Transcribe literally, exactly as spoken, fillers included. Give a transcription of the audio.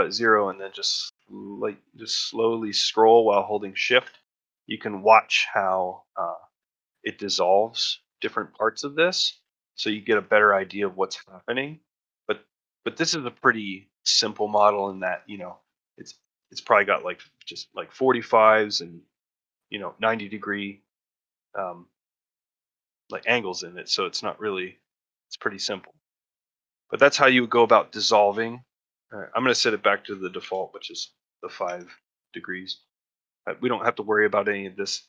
at zero and then just like just slowly scroll while holding shift, you can watch how uh, it dissolves different parts of this, so you get a better idea of what's happening. But but this is a pretty simple model in that, you know, it's it's probably got like just like forty-fives and, you know, ninety degree um, like angles in it, so it's not really, it's pretty simple. But that's how you would go about dissolving. All right, I'm going to set it back to the default, which is the five degrees. We don't have to worry about any of this